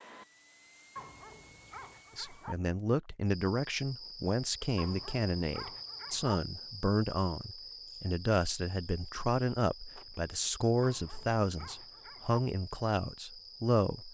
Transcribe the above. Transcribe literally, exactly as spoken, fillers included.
and then looked in the direction whence came the cannonade. The sun burned on, and the dust that had been trodden up by the scores of thousands hung in clouds. Lo,